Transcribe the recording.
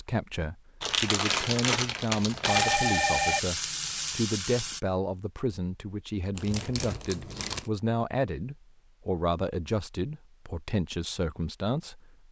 capture, to the return of his garments by the police officer, to the death bell of the prison to which he had been conducted, was now added, or rather adjusted, portentous circumstance,